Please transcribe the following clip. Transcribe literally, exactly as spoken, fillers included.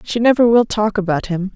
She never will talk about him.